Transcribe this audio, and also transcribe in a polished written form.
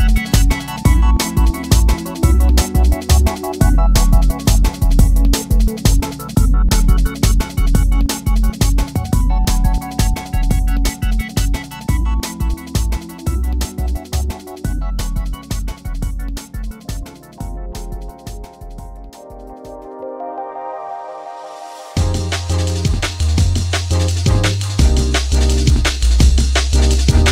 (no speech)